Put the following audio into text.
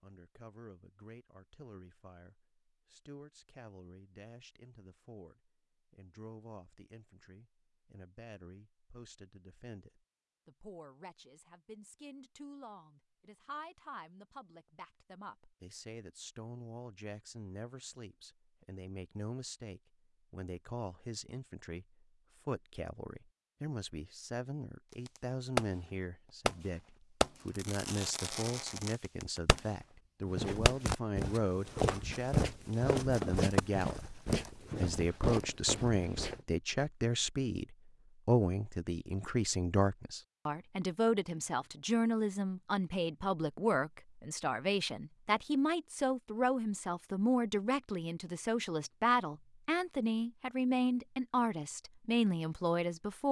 under cover of a great artillery fire, Stuart's cavalry dashed into the ford and drove off the infantry and a battery posted to defend it. The poor wretches have been skinned too long. It is high time the public backed them up. They say that Stonewall Jackson never sleeps, and they make no mistake when they call his infantry foot cavalry. There must be 7,000 or 8,000 men here, said Dick, who did not miss the full significance of the fact. There was a well-defined road, and Shattuck now led them at a gallop. As they approached the springs, they checked their speed, owing to the increasing darkness. And devoted himself to journalism, unpaid public work, and starvation, that he might so throw himself the more directly into the socialist battle. Anthony had remained an artist, mainly employed as before.